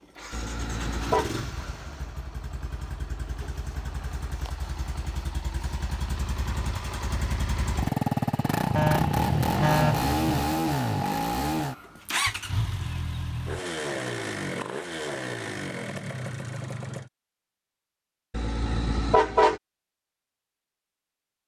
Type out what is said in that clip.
(no speech)